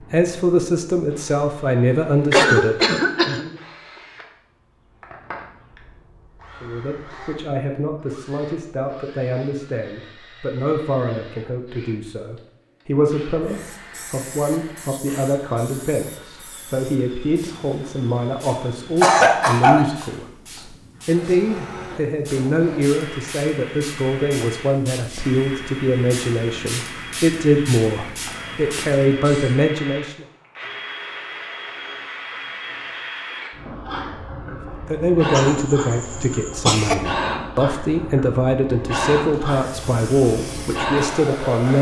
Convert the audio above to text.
As for the system itself, I never understood it, which I have not the slightest doubt that they understand, but no foreigner can hope to do so. He was a pillar of one of the other kind of banks, though he appeared to hold some minor office also in the musical ones. Indeed, there had been no era to say that this building was one that appealed to the imagination. It did more. It carried both imagination that they were going to the bank to get some money. Lofty and divided into several parts by walls which rested upon